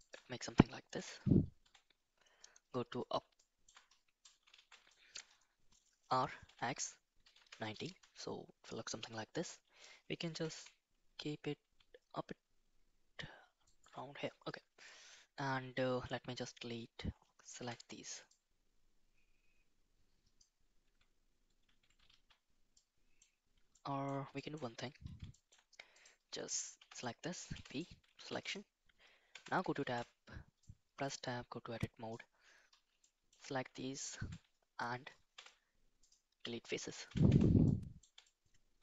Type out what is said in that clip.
make something like this. Go to up RX 90, so it will look something like this. We can just keep it up it around here. Okay, and let me just select these. Or we can do one thing, just select this P selection. Now go to tab, press tab, go to edit mode, select these and delete faces.